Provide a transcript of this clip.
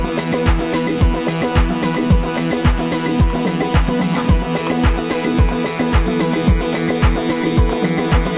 (no speech)